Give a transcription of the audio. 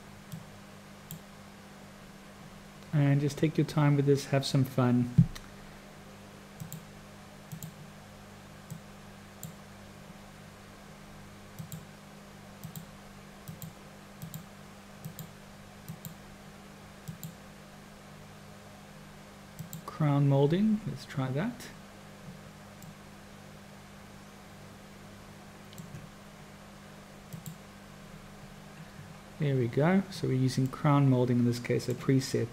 And just take your time with this, have some fun. Crown molding, let's try that. There we go. So we're using crown molding in this case, a preset